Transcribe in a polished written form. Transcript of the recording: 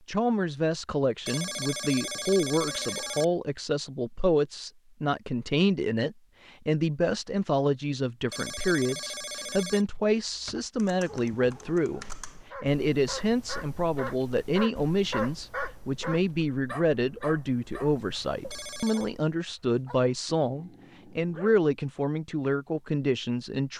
Chalmers' vast collection, with the whole works of all accessible poets not contained in it, and the best anthologies of different periods, have been twice systematically read through, and it is hence improbable that any omissions, which may be regretted, are due to oversight. Commonly understood by song, and rarely conforming to lyrical conditions in